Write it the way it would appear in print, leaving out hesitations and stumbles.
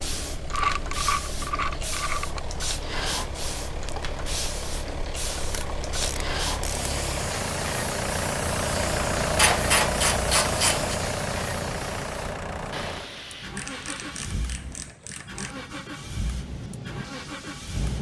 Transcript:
(no speech)